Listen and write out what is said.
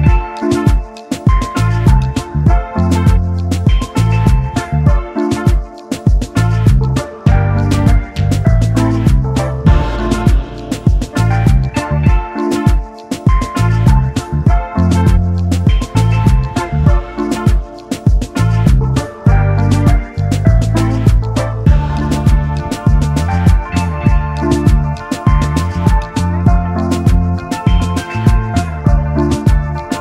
(no speech)